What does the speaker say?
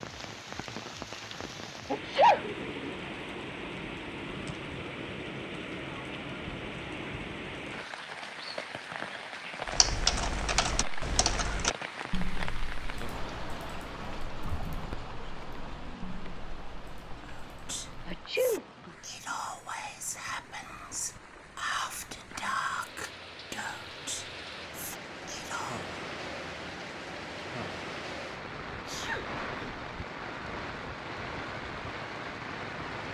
It always happens after dark. Don't it all?